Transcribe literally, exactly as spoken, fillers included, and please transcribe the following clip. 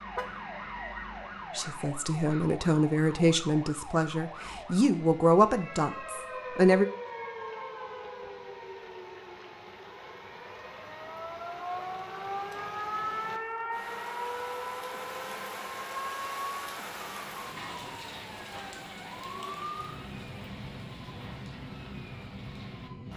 she says to him in a tone of irritation and displeasure. You will grow up a dunce, and every...